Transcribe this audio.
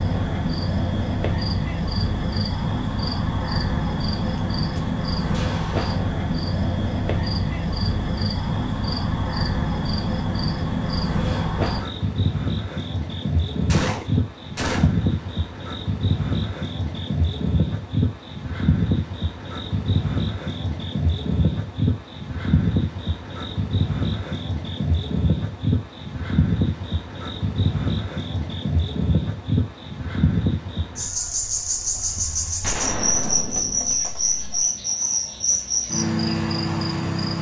(no speech)